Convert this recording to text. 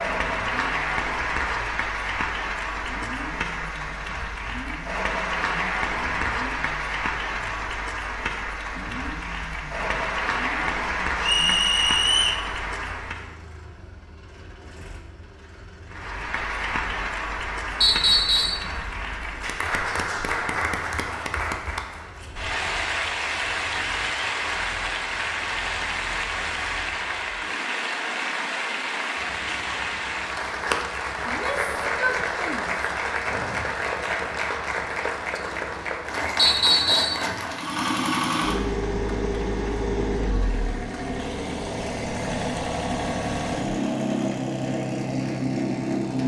(no speech)